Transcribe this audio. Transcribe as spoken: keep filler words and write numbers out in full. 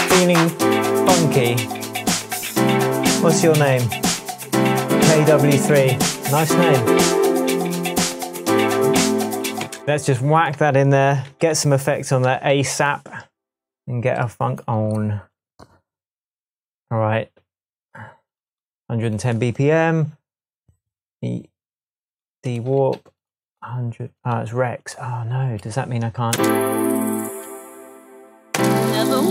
Feeling funky. What's your name? K W three. Nice name. Let's just whack that in there, get some effects on that ASAP, and get our funk on. All right. one hundred ten B P M. The D warp. one hundred. Oh, it's Rex. Oh no, does that mean I can't? Never